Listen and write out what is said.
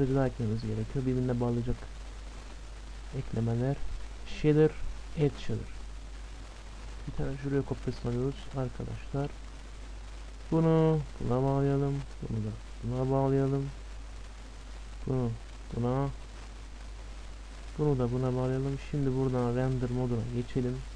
daha eklememiz gerekiyor. Birbirine bağlayacak eklemeler. Shader, add shader. Bir tane şuraya kopyasını alıyoruz arkadaşlar. Bunu buna bağlayalım. Bunu da buna bağlayalım. Bunu buna da buna bağlayalım. Şimdi buradan render moduna geçelim.